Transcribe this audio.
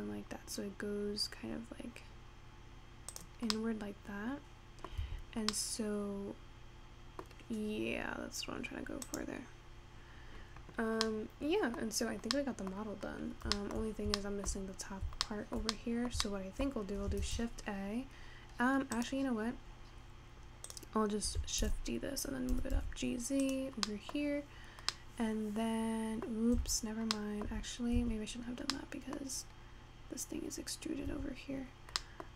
like that, so it goes kind of like inward like that. And so yeah, that's what I'm trying to go for there. Yeah, and so I think I got the model done. Only thing is I'm missing the top part over here, so what I think we'll do Shift A. Actually, you know what, I'll just Shift D this and then move it up, GZ over here, and then oops, never mind, actually maybe I shouldn't have done that because this thing is extruded over here.